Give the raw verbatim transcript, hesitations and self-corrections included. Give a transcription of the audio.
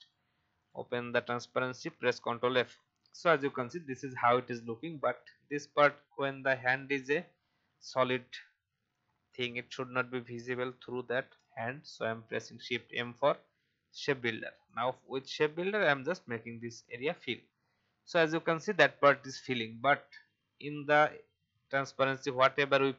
Open the transparency, press Control F. So as you can see, this is how it is looking, but this part, when the hand is a solid thing, it should not be visible through that hand. So I am pressing Shift M for Shape Builder. Now with Shape Builder I am just making this area fill. So as you can see, that part is filling, but in the transparency, whatever we